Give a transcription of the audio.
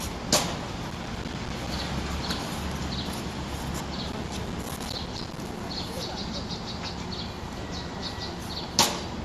(no speech)